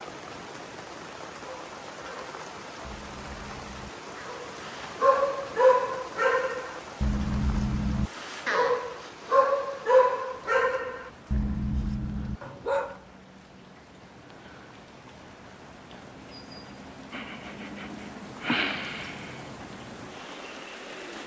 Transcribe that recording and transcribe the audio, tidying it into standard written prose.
(no speech)